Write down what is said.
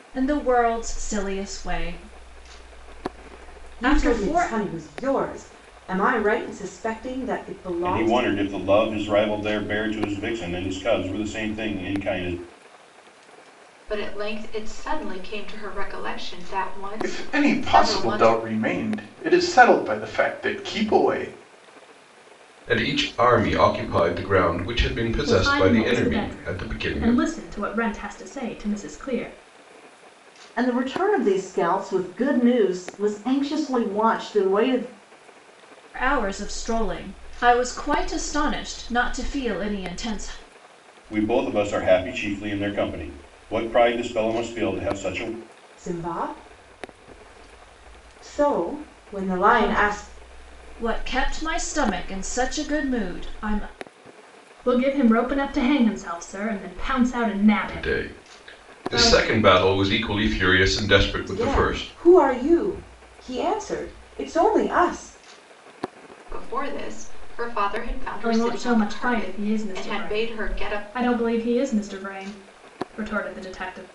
in the world's silliest way. After this honey was yours. Am I right in suspecting that it belongs to you? And he wondered if the love his rival there bared to his vixen and his cubs were the same thing in kind. But at length it suddenly came to her recollection that once... If any possible doubt remained, it is settled by the fact that keep away. And each army occupied the ground which had been possessed by the enemy at the beginning. And listen to what Rent has to say to Mrs. Clear. And the return of these scouts with good news was anxiously watched and waited for hours of strolling. I was quite astonished not to feel any intense... We both of us are happy chiefly in their company. What pride this fellow must feel to have such a... Simba? So, when the lion asked... What kept my stomach in such a good mood, We'll give him rope enough to hang himself, sir, and then pounce out and nab him. Today. The second battle was equally furious and desperate with the first. Who are you? He answered, it's only us. Before this, her father had found her sitting on the carpet and had made her get up. I don't believe he is Mr. Vrain, retorted the detective.